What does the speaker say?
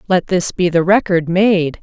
Let this be the record made